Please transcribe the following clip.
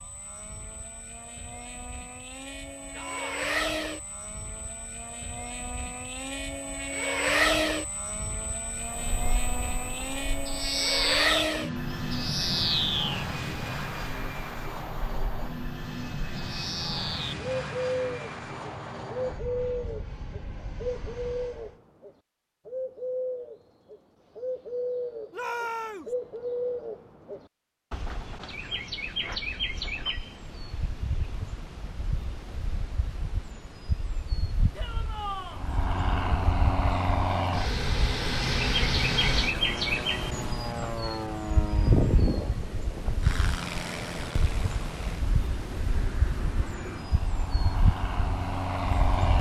(no speech)